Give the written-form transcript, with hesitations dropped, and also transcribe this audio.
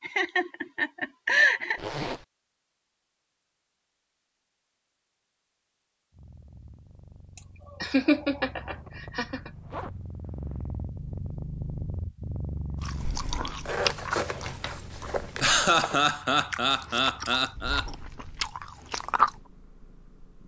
(no speech)